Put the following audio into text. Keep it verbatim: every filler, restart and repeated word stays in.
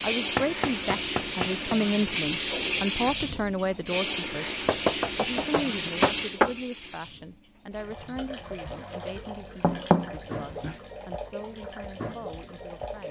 I was greatly vexed at his coming in to me, and thought to turn away the doorkeepers, but he saluted me after the goodliest fashion, and I returned his greeting and bade him be seated where his place was, and so we turned foe into a friend.